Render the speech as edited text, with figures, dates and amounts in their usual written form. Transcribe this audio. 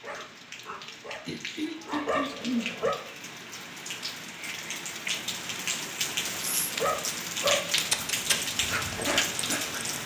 (no speech)